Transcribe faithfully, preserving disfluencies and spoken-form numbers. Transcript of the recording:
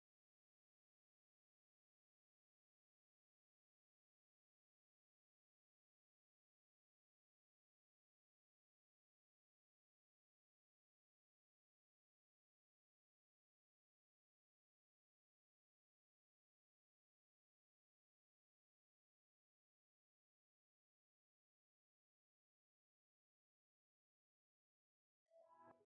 (no speech)